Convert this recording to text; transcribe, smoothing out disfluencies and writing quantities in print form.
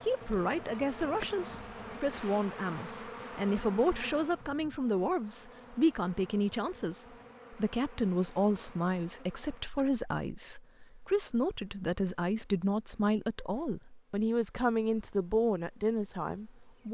"Keep right against the rushes," Chris warned Amos. "And if a boat shows up coming from the wharves, we can't take any chances." The captain was all smiles except for his eyes. Chris noted that his eyes did not smile at all. When he was coming into the Bourne at dinner time,